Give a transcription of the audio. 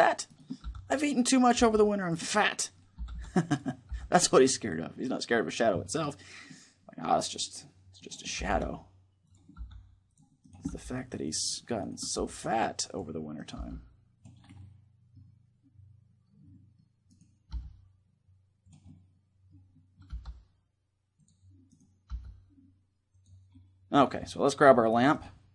Fat. I've eaten too much over the winter. I'm fat. That's what he's scared of. He's not scared of a shadow itself. Like, oh, it's just a shadow. It's the fact that he's gotten so fat over the winter time. Okay, so let's grab our lamp.